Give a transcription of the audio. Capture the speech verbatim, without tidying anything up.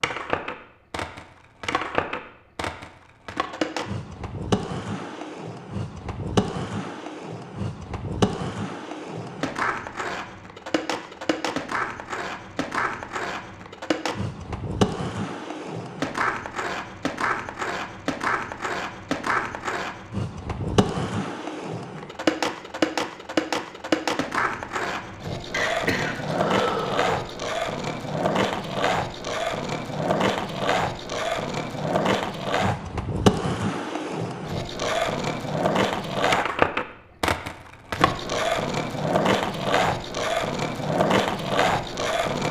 (no speech)